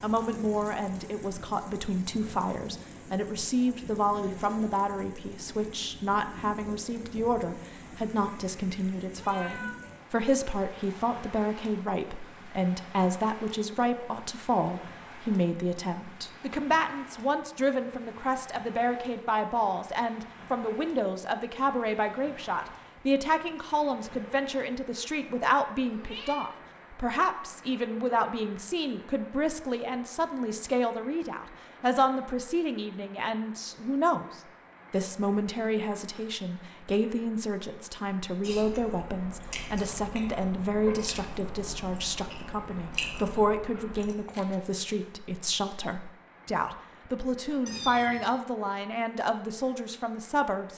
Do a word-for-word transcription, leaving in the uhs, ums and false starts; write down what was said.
A moment more, and it was caught between two fires, and it received the volley from the battery piece, which, not having received the order, had not discontinued its firing. For his part, he thought the barricade ripe, and as that which is ripe ought to fall, he made the attempt. The combatants, once driven from the crest of the barricade by balls, and from the windows of the cabaret by grape shot, the attacking columns could venture into the street without being picked off, perhaps even without being seen, could briskly and suddenly scale the redoubt, as on the preceding evening, and who knows? This momentary hesitation gave the insurgents time to reload their weapons, and a second and very destructive discharge struck the company before it could regain the corner of the street, its shelter. Doubt. The platoon, firing of the line and of the soldiers from the suburbs,